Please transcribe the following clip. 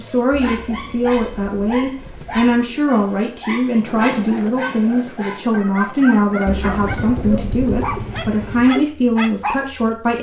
Sorry you can feel it that way, and I'm sure I'll write to you and try to do little things for the children often now that I shall have something to do with, but her kindly feeling was cut short by